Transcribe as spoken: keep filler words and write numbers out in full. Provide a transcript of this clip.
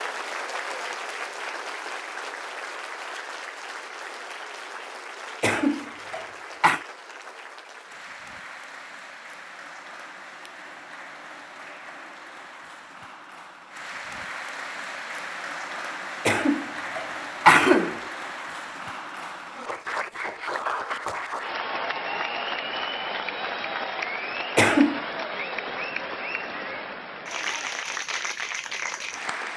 (no speech)